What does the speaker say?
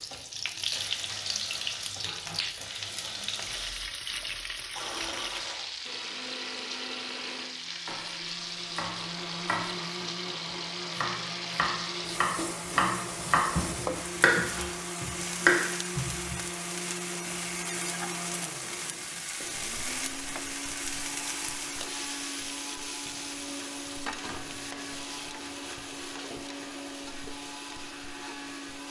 (no speech)